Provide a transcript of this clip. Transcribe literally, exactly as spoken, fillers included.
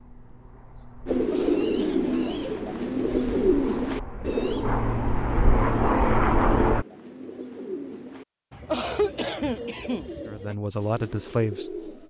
There then was allotted to slaves.